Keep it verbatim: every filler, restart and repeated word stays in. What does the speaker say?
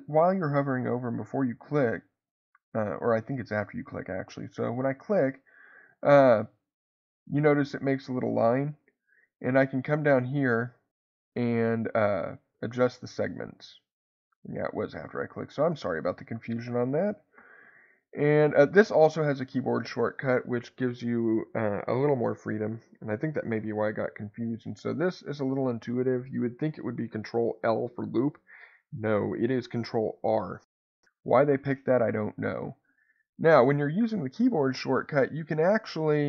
while you're hovering over and before you click, uh, or I think it's after you click actually. So when I click, uh, you notice it makes a little line, and I can come down here and uh, adjust the segments. Yeah, it was after I clicked, so I'm sorry about the confusion on that. And uh, this also has a keyboard shortcut, which gives you uh, a little more freedom, and I think that may be why I got confused. And so this is a little intuitive. You would think it would be Control L for loop. No, it is Control R. Why they picked that, I don't know. Now, when you're using the keyboard shortcut, you can actually